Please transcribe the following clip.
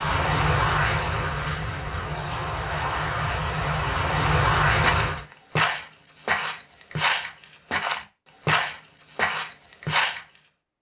(no speech)